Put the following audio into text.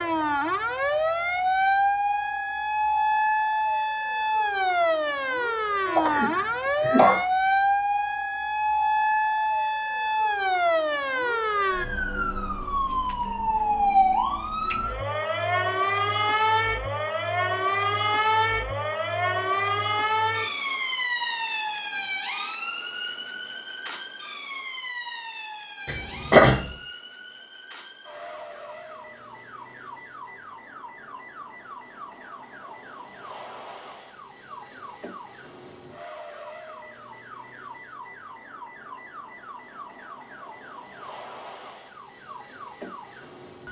(no speech)